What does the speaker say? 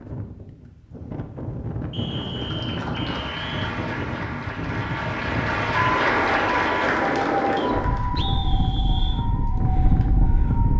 (no speech)